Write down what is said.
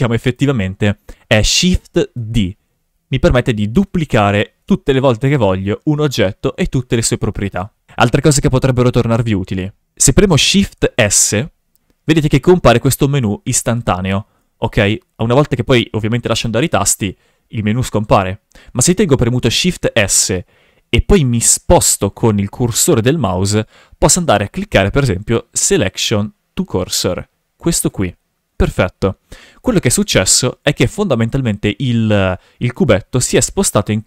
siamo effettivamente è Shift D. Mi permette di duplicare tutte le volte che voglio un oggetto e tutte le sue proprietà. Altre cose che potrebbero tornarvi utili. Se premo Shift S, vedete che compare questo menu istantaneo, ok? Una volta che poi ovviamente lascio andare i tasti, il menu scompare. Ma se tengo premuto Shift S e poi mi sposto con il cursore del mouse, posso andare a cliccare per esempio Selection to Cursor, questo qui. Perfetto. Quello che è successo è che fondamentalmente il cubetto si è spostato in